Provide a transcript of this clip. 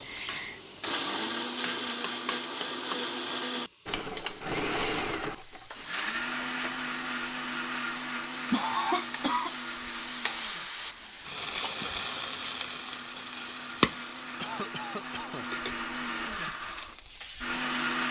(no speech)